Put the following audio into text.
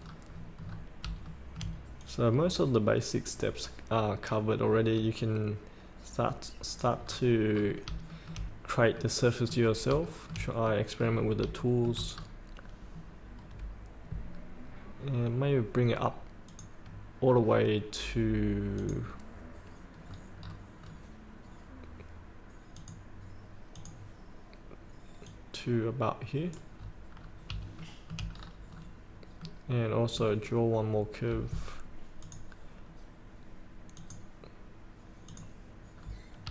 So most of the basic steps are covered already. You can start to create the surface yourself, try experiment with the tools, and maybe bring it up all the way to about here, and also draw one more curve.